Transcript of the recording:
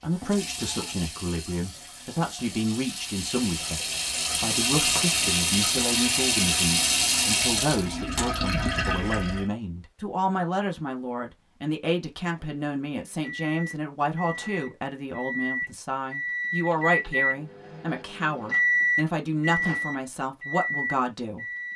An approach to such an equilibrium has actually been reached in some respects by the rough system of miscellaneous organisms until those that were compatible alone remained. To all my letters, my lord, and the aide-de-camp had known me at St. James and at Whitehall too, added the old man with a sigh. You are right, Peary. I'm a coward, and if I do nothing for myself, what will God do?